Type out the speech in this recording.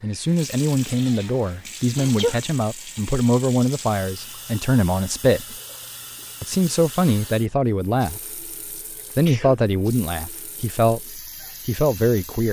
and as soon as anyone came in the door, these men would catch him up and put him over one of the fires and turn him on a spit. It seemed so funny that he thought he would laugh. Then he thought that he wouldn't laugh. He felt very queer.